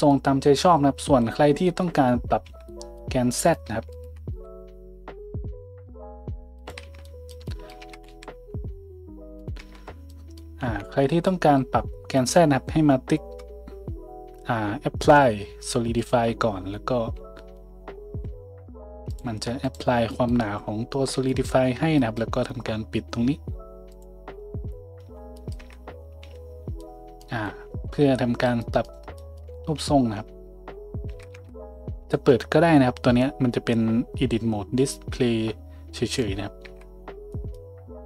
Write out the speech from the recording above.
ทรงตามใจชอบนะครับส่วนใครที่ต้องการปรับแกน Z นะครับใครที่ต้องการปรับแกน Z นะครับให้มาติ๊กapply solidify ก่อนแล้วก็มันจะ apply ความหนาของตัว solidify ให้นะครับแล้วก็ทำการปิดตรงนี้เพื่อทำการปรับรูปทรงนะครับจะเปิดก็ได้นะครับตัวนี้มันจะเป็น edit mode display เฉยๆนะครับ